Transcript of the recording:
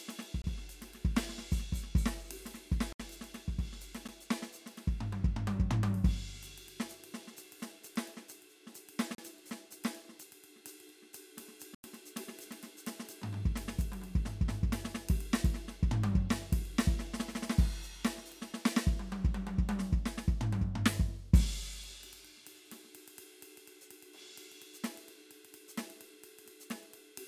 (no speech)